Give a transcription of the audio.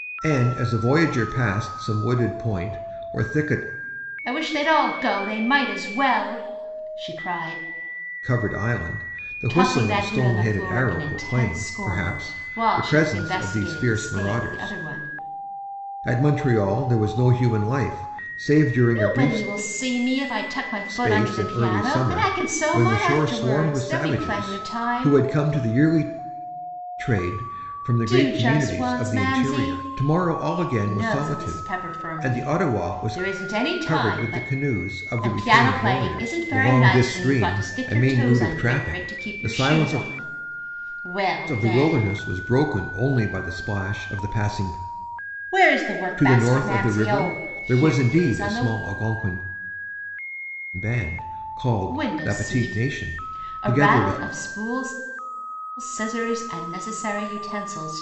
And as the Voyager passed some wooded point or thicket, "I wish they'd all go, they might as well," she cried. Covered Island, the whistling of stone-headed arrow proclaimed, perhaps, the presence of these fierce marauders. At Montreal there was no human life, save during a brief space in early summer, when the shore swarmed with savages who had come to the yearly trade from the great communities of the interior. Tomorrow all again was solitude, and the Ottawa was covered with the canoes of the returning mourners. Along this stream, a main route of traffic, the silence of the wilderness was broken only by the splash of the passing. Where is the work to the north of the river, there was indeed a small Algonquin band called La Petite Nation, together with spools, scissors, and necessary utensils